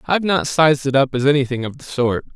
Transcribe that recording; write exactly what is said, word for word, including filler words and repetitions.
I've not sized it up as anything of the sort.